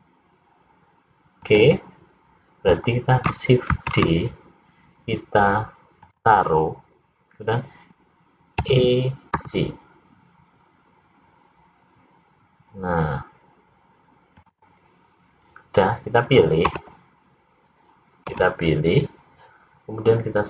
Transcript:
Oke, berarti kita shift D, kita taruh kemudian EJ. Nah, udah kita pilih, kemudian kita